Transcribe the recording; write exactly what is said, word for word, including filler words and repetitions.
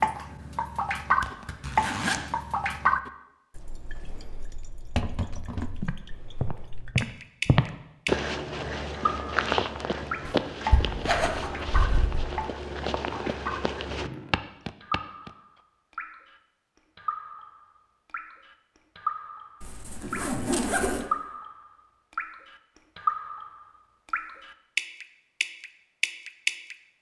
(no speech)